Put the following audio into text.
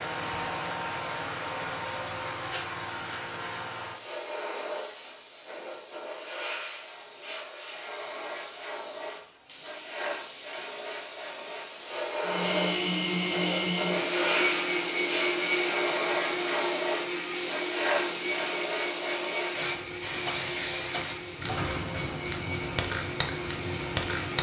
(no speech)